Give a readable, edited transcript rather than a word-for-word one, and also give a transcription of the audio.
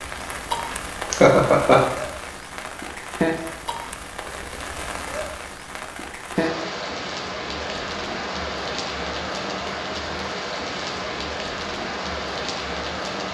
(no speech)